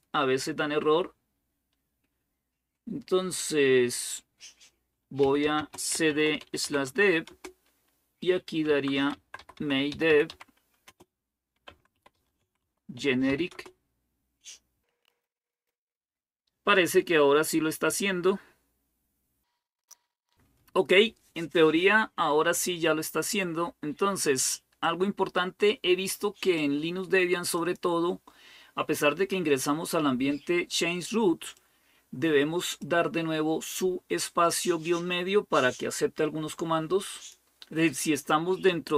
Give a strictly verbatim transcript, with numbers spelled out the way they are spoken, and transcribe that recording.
A veces dan error. Entonces voy a cd slash dev y aquí daría make dev generic. Parece que ahora sí lo está haciendo. Ok, en teoría ahora sí ya lo está haciendo. Entonces, algo importante, he visto que en Linux Debian sobre todo, a pesar de que ingresamos al ambiente change root, debemos dar de nuevo su espacio guión medio para que acepte algunos comandos. Es decir, si estamos dentro